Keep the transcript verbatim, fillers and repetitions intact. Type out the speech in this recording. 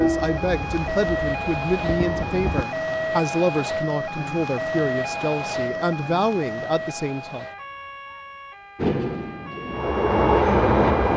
I begged and pleaded him to admit me into favor, as lovers cannot control their furious jealousy, and vowing at the same time